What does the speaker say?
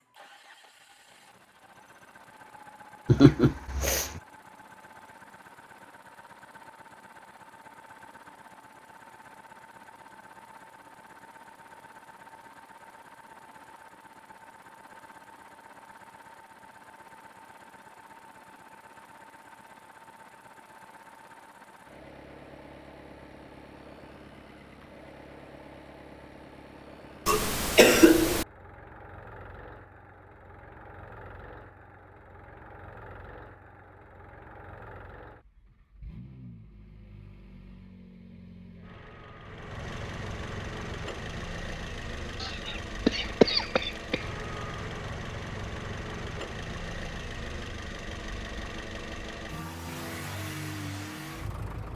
(no speech)